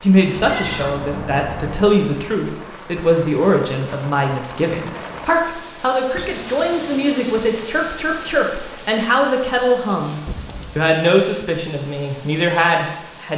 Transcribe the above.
She made such a show of it that, to tell you the truth, it was the origin of my misgivings. Hark! How the cricket joins the music with its chirp, chirp, chirp, and how the kettle hums. You had no suspicion of me, neither had